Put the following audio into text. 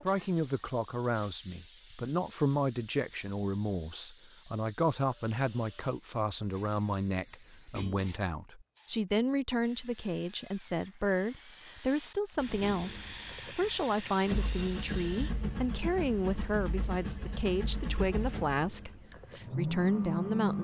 striking of the clock aroused me, but not from my dejection or remorse, and I got up and had my coat fastened around my neck and went out. She then returned to the cage and said, "Bird, there is still something else. Where shall I find the singing tree?" And carrying with her, besides the cage, the twig, and the flask, returned down the mountain.